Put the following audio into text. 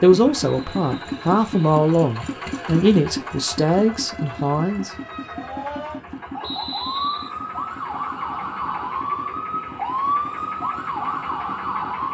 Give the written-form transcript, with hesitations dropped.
There was also a park half a mile long, and in it were stags and hinds.